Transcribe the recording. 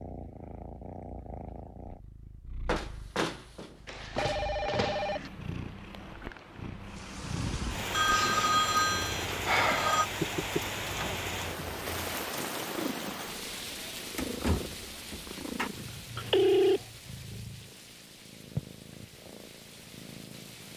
(no speech)